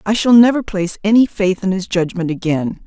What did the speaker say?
I shall never place any faith in his judgment again.